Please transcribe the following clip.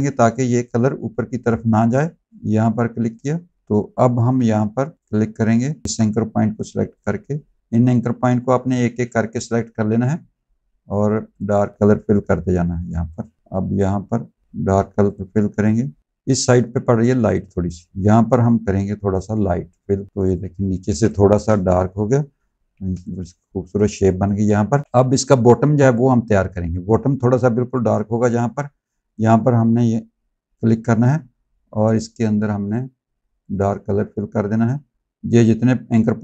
ताकि ये कलर ऊपर की तरफ ना जाए। यहाँ पर क्लिक किया तो अब हम यहाँ पर क्लिक करेंगे, इस एंकर पॉइंट को सिलेक्ट करके इन एंकर पॉइंट को आपने एक एक करके सिलेक्ट कर लेना है और डार्क कलर फिल करते जाना है। यहाँ पर अब यहाँ पर डार्क कलर फिल करेंगे। इस साइड पे पड़ रही है लाइट थोड़ी सी, यहाँ पर हम करेंगे थोड़ा सा लाइट फिल। तो ये देखिए नीचे से थोड़ा सा डार्क हो गया, खूबसूरत शेप बन गई यहाँ पर। अब इसका बॉटम जो है वो हम तैयार करेंगे। बॉटम थोड़ा सा बिल्कुल डार्क होगा। यहाँ पर हमने ये क्लिक करना है और इसके अंदर हमने डार्क कलर फिल कर देना है। ये जितने एंकर